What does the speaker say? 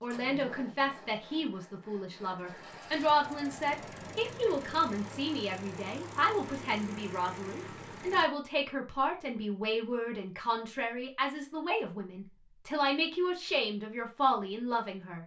Orlando confessed that he was the foolish lover, and Rosalind said, "If you will come and see me every day, I will pretend to be Rosalind, and I will take her part and be wayward and contrary, as is the way of women, till I make you ashamed of your folly in loving her."